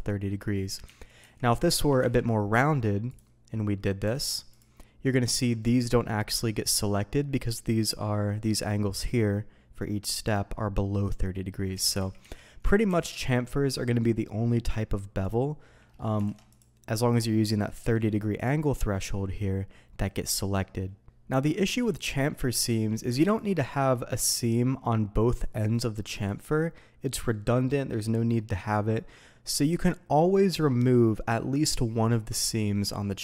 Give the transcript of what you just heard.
30 degrees. Now if this were a bit more rounded and we did this, you're going to see these don't actually get selected because these angles here for each step are below 30 degrees. So pretty much chamfers are going to be the only type of bevel, as long as you're using that 30 degree angle threshold here, that gets selected. Now the issue with chamfer seams is you don't need to have a seam on both ends of the chamfer. It's redundant, there's no need to have it. So you can always remove at least one of the seams on the